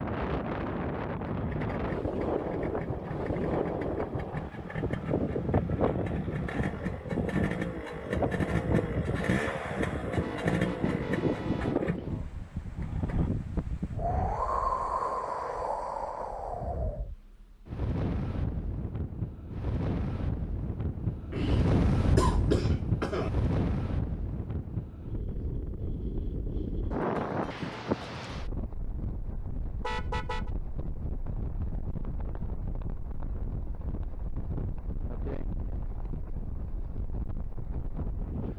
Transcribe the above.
(no speech)